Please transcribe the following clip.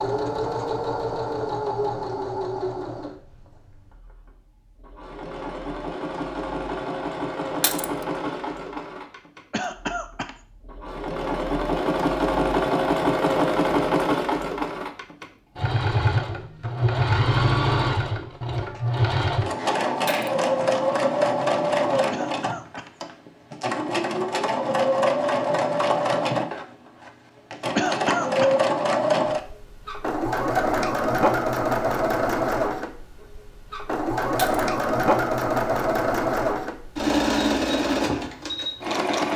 (no speech)